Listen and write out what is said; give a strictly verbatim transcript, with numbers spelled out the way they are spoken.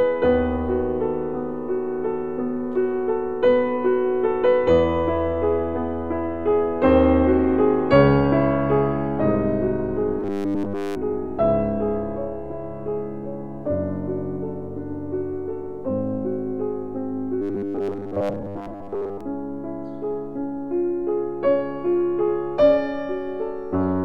(no speech)